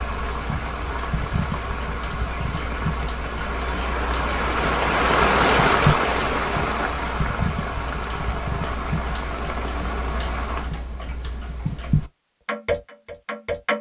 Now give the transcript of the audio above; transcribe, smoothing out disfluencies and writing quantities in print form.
(no speech)